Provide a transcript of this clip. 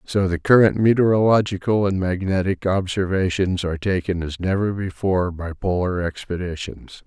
So the current meteorological and magnetic observations are taken as never before by polar expeditions.